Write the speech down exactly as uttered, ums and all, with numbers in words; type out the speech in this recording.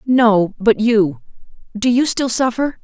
No, but you. Do you still suffer?